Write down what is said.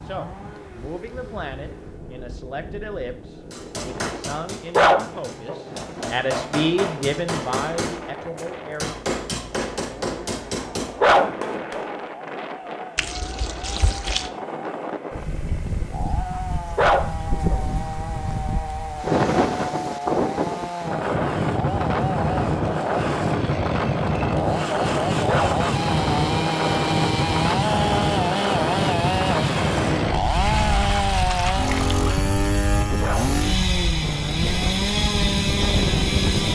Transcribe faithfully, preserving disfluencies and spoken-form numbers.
So, moving the planet in a selected ellipse with the sun in focus at a speed given by the equable area.